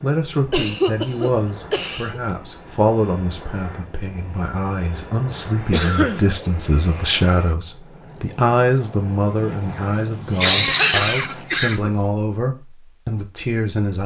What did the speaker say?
Let us repeat that he was, perhaps, followed on this path of pain by eyes unsleeping in the distances of the shadows. The eyes of the mother and the eyes of God, eyes trembling all over, and with tears in his eyes.